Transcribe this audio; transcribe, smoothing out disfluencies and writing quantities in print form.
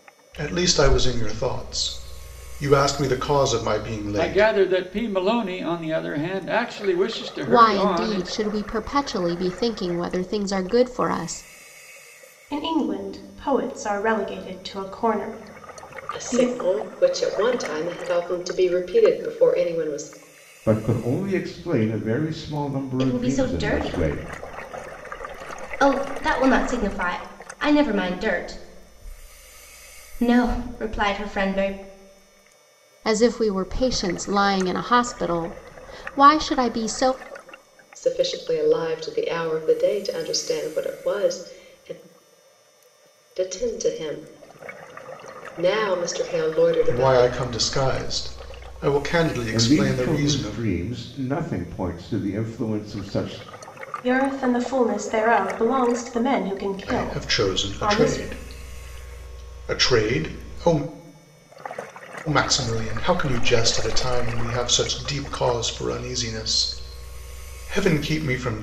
At least I was in your thoughts. You asked me the cause of my being late. I gather that P. Maloney, on the other hand, actually wishes to hurry on. Why, indeed, should we perpetually be thinking whether things are good for us? In England, poets are relegated to a corner. A sequel, which at one time had often to be repeated before anyone was... but could only explain a very small number of dreams in such way. Oh, that will not signify. I never mind dirt. No, replied her friend very... as if we were patients lying in a hospital. Why should I be so... sufficiently alive to the hour of the day to understand what it was and attend to him? Now Mr. Hale loitered about... why I come disguised. I will candidly explain the reason of dreams. Nothing points to the influence of such... the earth and the fullness thereof belongs to the men who can kill. I have chosen a trade. A trade? Oh, Maximilian, how can you jest at a time when we have such deep cause for uneasiness? Heaven keep me from